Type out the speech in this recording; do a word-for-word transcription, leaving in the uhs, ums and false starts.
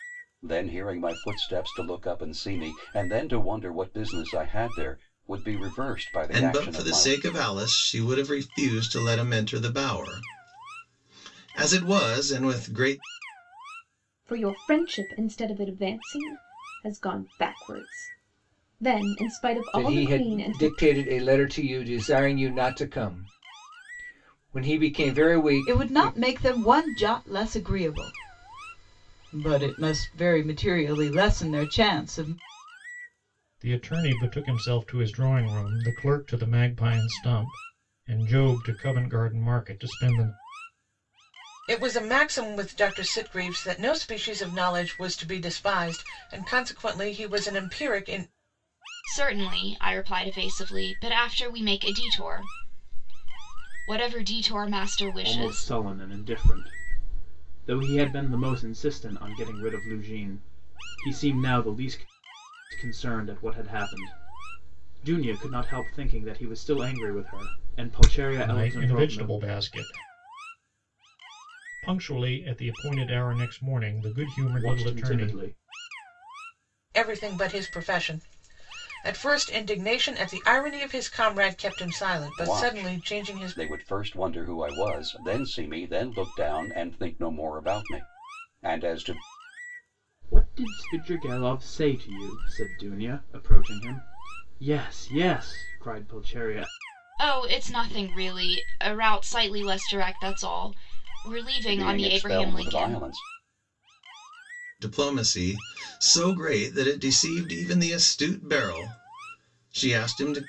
then hearing my footsteps to look up and see me, and then to wonder what business I had there, would be reversed by the and action of And but for the sake of Alice, she would have refused to let him enter the bower. As it was, and with great... For your friendship, instead of advancing, has gone backwards. Then, in spite of all the Queen and... He had dictated a letter to you, desiring you not to come. When he became very weak... It would not he... make them one jot less agreeable. But it must very materially lessen their chance of... The attorney betook himself to his drawing room, the clerk to the Magpie and Stump, and Job to Covent Garden Market to spend the... It was a maxim with Doctor Sitgreaves that no species of knowledge was to be despised, and consequently he was an empiric in... Certainly, I replied evasively, but after we make a detour. Whatever detour Master wishes. Almost sullen and indifferent. Though he had been the most insistent on getting rid of Lugine, he seemed now the least concerned at what had happened. Dunya could not help thinking that he was still angry with her, and Pulcheria Alexandrovna... in a vegetable basket. Punctually, at the appointed hour next morning, the good-humored little attorney... Timidly. Everything but his profession. At first, indignation at the irony of his comrade kept him silent, but Watch. suddenly changing his... They would first wonder who I was, then see me, then look down, and think no more about me. And as to... What did Svidrigaïlov say to you? Said Dunya, approaching him. Yes, yes, cried Pulcheria. Oh, it's nothing, really. A route slightly less direct, that's all. We're leaving Being on the Abraham Lincoln. Diplomacy, so great that it deceived even the astute Beryl. She asked him to...